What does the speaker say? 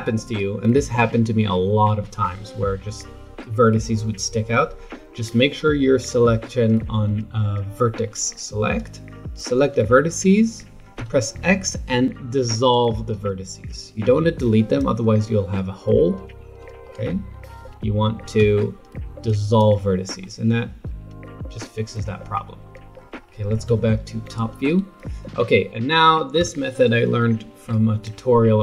happens to you, and this happened to me a lot of times where just vertices would stick out, just make sure your selection on vertex select the vertices, press X and dissolve the vertices. You don't want to delete them, otherwise you'll have a hole. Okay, you want to dissolve vertices, and that just fixes that problem. Okay, let's go back to top view. Okay, and now this method I learned from a tutorial